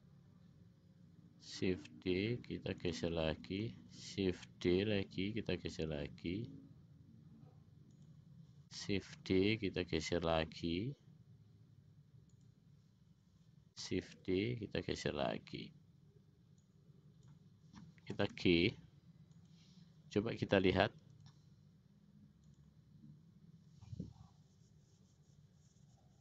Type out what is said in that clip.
Shift D, kita geser lagi, Shift D lagi, kita geser lagi, Shift D, kita geser lagi, Shift D, kita geser lagi. Kita G, coba kita lihat.